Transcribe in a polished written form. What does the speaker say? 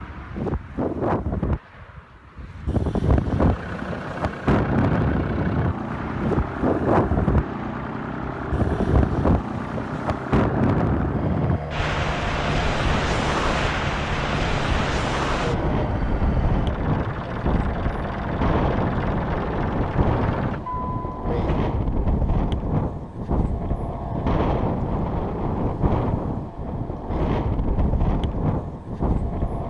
(no speech)